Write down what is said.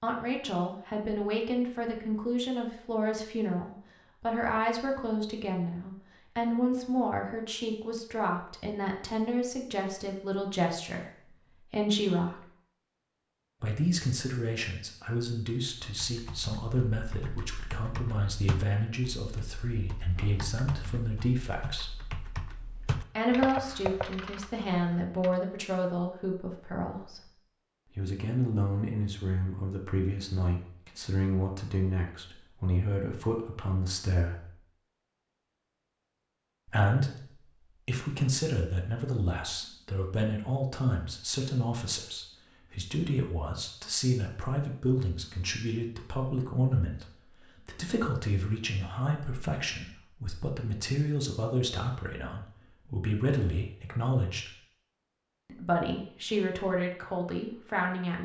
Aunt Rachel had been awakened for the conclusion of Flora's funeral, but her eyes were closed again now, and once more her cheek was dropped in that tender, suggestive little gesture, and she rocked. By these considerations I was induced to seek some other method which would compromise the advantages of the three and be exempt from their defects. Annabel stooped and kissed the hand that bore the betrothal hoop of pearls. He was again alone in his room of the previous night, considering what to do next, when he heard a foot upon the stair. And, if we consider that nevertheless there have been at all times certain officers whose duty it was to see that private buildings contributed to public ornament, the difficulty of reaching high perfection with but the materials of others to operate on will be readily acknowledged. Bunny, she retorted coldly, frowning at